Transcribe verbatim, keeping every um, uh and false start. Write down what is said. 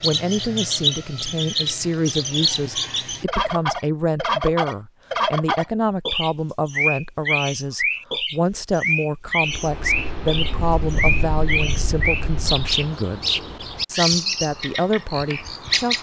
When anything is seen to contain a series of uses, it becomes a rent bearer, and the economic problem of rent arises, one step more complex than the problem of valuing simple consumption goods. Some that the other party shall